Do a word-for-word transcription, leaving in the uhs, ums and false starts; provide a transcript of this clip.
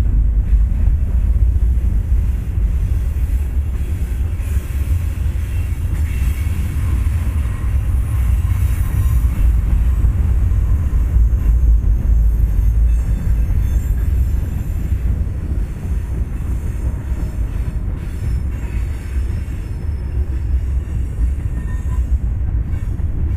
(no speech)